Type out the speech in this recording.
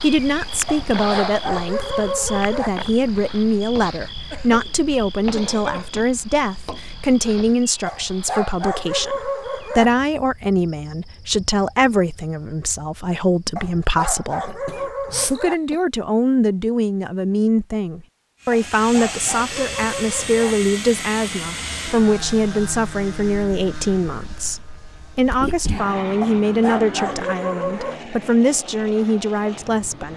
He did not speak about it at length, but said that he had written me a letter, not to be opened until after his death, containing instructions for publication. That I or any man should tell everything of himself I hold to be impossible. Who could endure to own the doing of a mean thing? For he found that the softer atmosphere relieved his asthma, from which he had been suffering for nearly 18 months. In August following, he made another trip to Ireland, but from this journey he derived less benefit.